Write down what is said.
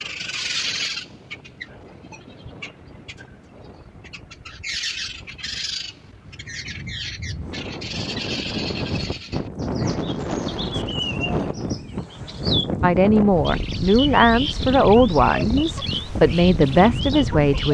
Any more new lamps for the old ones, but made the best of his way to